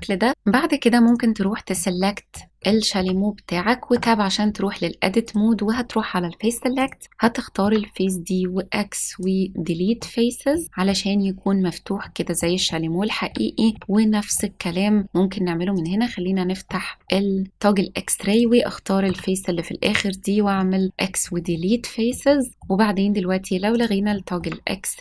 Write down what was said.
ده. بعد كده ممكن تروح تسلكت الشاليمو بتاعك وتاب عشان تروح للإديت مود، وهتروح على الفيس سيلكت، هتختار الفيس دي وإكس وديليت فيسز علشان يكون مفتوح كده زي الشاليمو الحقيقي. ونفس الكلام ممكن نعمله من هنا. خلينا نفتح التوجل اكس راي واختار الفيس اللي في الآخر دي واعمل إكس وديليت فيسز. وبعدين دلوقتي لو لغينا التوجل اكس